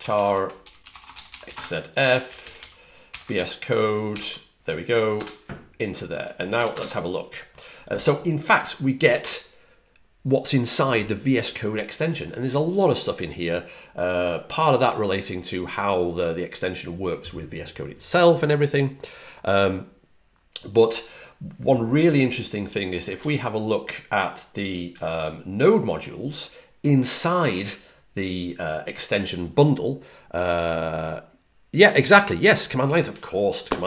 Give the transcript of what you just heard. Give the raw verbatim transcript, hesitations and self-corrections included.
tar xzf, V S Code, there we go, into there. And now let's have a look. Uh, so in fact, we get what's inside the V S Code extension. And there's a lot of stuff in here. Uh, part of that relating to how the, the extension works with V S Code itself and everything. Um, but one really interesting thing is if we have a look at the um, node modules inside the uh, extension bundle, uh, yeah, exactly. Yes, command lines, of course. Command